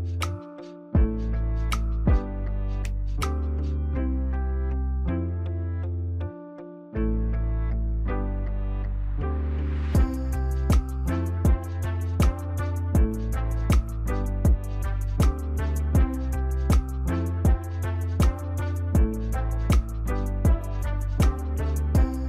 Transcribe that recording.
(no speech)